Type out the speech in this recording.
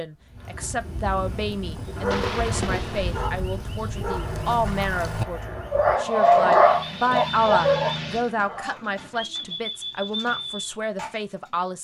Except thou obey me, and embrace my faith, I will torture thee with all manner of torture. She replied, By Allah, though thou cut my flesh to bits, I will not forswear the faith of Allah.